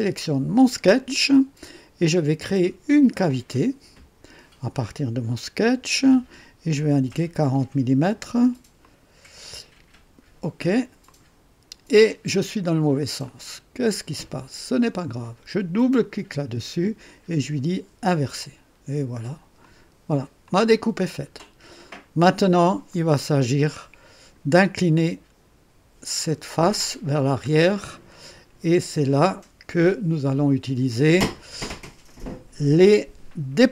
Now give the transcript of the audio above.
sélectionne mon sketch et je vais créer une cavité à partir de mon sketch et je vais indiquer 40 mm. OK. Et je suis dans le mauvais sens. Qu'est-ce qui se passe? Ce n'est pas grave. Je double-clique là-dessus et je lui dis inverser. Et voilà. Voilà. Ma découpe est faite. Maintenant, il va s'agir d'incliner cette face vers l'arrière. Et c'est là que nous allons utiliser les déplacements.